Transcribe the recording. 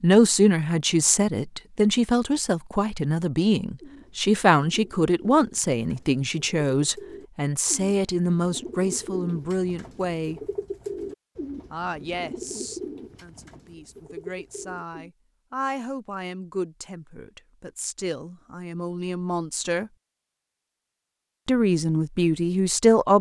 No sooner had she said it than she felt herself quite another being. She found she could at once say anything she chose, and say it in the most graceful and brilliant way. "Ah, yes," answered the beast with a great sigh. "I hope I am good-tempered, but still I am only a monster." To reason with Beauty, who still